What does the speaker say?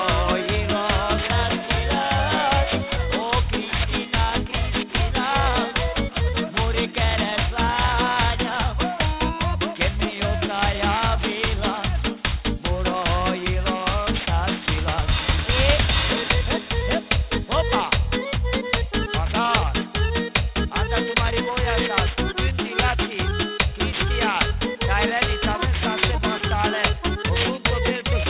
(no speech)